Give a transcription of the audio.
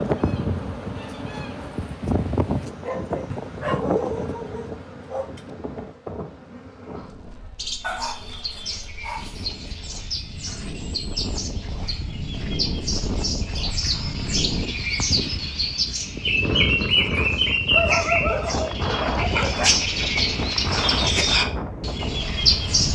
(no speech)